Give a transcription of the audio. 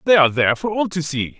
They are there for all to see.